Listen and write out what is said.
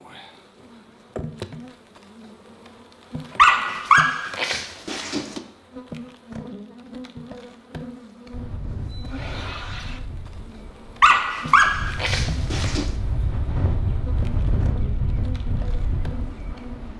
(no speech)